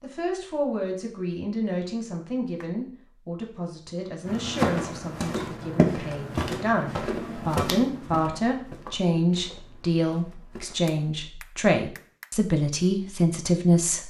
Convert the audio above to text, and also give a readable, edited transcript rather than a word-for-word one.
The first 4 words agree in denoting something given or deposited as an assurance of something to be given, paid, or done. Bargain, barter, change, deal, exchange, trade. Stability, sensitiveness,